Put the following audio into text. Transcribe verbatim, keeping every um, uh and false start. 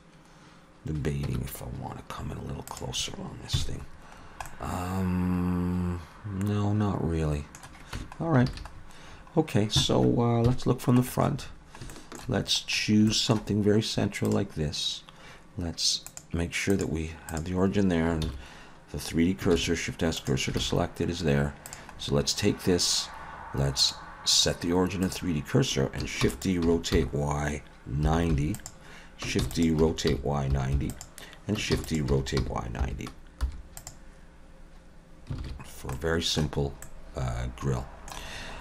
Debating if I want to come in a little closer on this thing. Um, no, not really. All right. Okay, so uh, let's look from the front. Let's choose something very central like this. Let's make sure that we have the origin there, and the three D cursor, Shift S cursor to select it, is there. So let's take this, let's set the origin of three D cursor, and Shift D rotate Y ninety, Shift D rotate Y ninety, and Shift D rotate Y ninety for a very simple uh, grill.